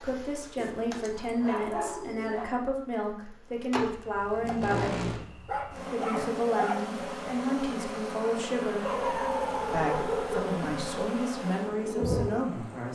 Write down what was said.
Cook this gently for 10 minutes and add a cup of milk thickened with flour and butter, the juice of a lemon, and 1 teaspoonful of sugar. In fact, some of my strongest memories of Sonoma are